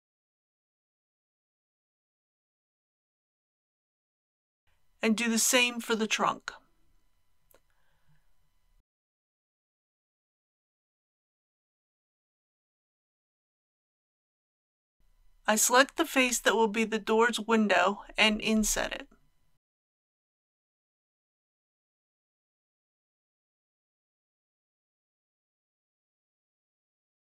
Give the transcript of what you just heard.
And do the same for the trunk. I select the face that will be the door's window and inset it.